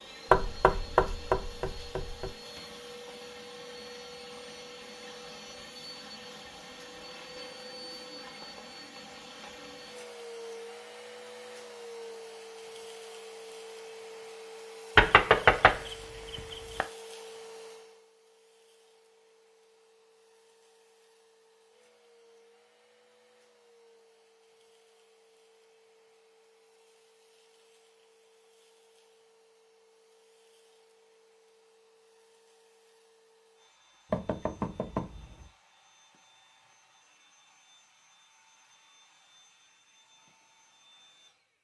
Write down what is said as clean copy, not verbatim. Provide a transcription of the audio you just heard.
(no speech)